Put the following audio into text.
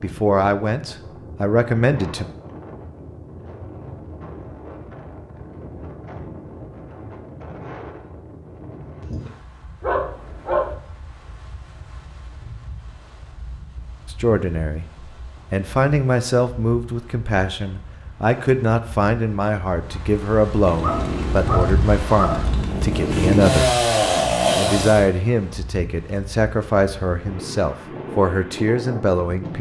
Before I went, I recommended to extraordinary, and finding myself moved with compassion, I could not find in my heart to give her a blow, but ordered my farmer to give me another. I desired him to take it and sacrifice her himself, for her tears and bellowing